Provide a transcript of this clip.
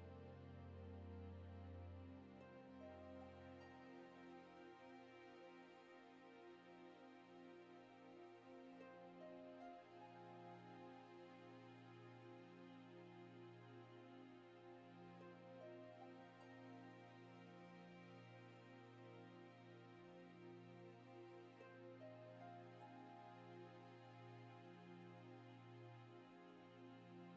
(no speech)